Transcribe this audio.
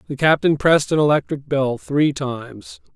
The captain pressed an electric bell 3 times.